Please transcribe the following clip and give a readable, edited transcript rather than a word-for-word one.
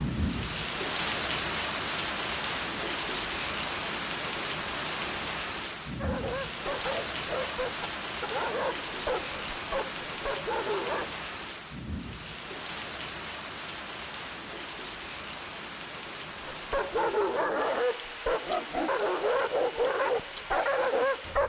(no speech)